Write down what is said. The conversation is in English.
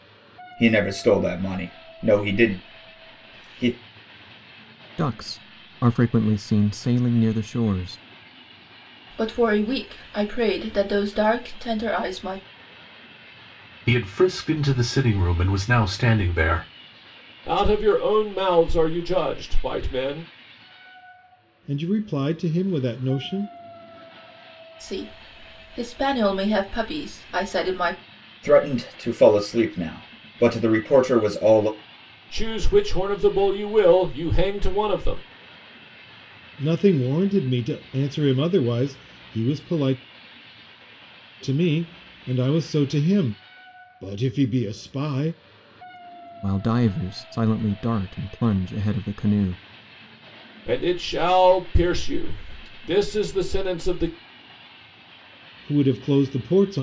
He never stole that money. No, he didn't. Ducks are frequently seen sailing near the shores. But for a week I prayed that those dark, tender eyes might... He had frisked into the sitting room and was now standing there. Out of your own mouths are you judged, white men. And you replied to him with that notion? See, his spaniel may have puppies, I said in my... Threatened to fall asleep now, but the reporter was all... Choose which horn of the bull you will, you hang to one of them. Nothing warranted me to answer him otherwise. He was polite to me, and I was so to him. But if he be a spy... While divers silently dart and plunge ahead of the canoe. And it shall pierce you. This is the sentence of the... Who would have closed the ports on...